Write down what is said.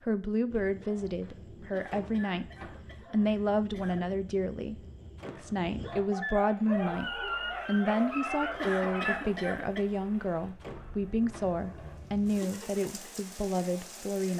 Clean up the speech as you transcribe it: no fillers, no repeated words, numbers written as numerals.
Her blue bird visited her every night, and they loved one another dearly. This night it was broad moonlight, and then he saw clearly the figure of a young girl, weeping sore, and knew that it was his beloved Florina.